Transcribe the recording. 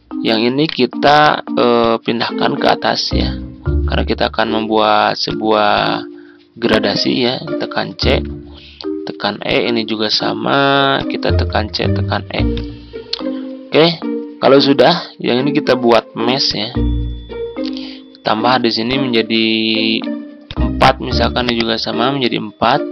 Yang ini kita pindahkan ke atas ya, karena kita akan membuat sebuah gradasi ya. Tekan C, tekan E, ini juga sama, kita tekan C, tekan E. Oke, kalau sudah, yang ini kita buat mesh ya. Tambah di sini menjadi 4, misalkan ini juga sama menjadi 4.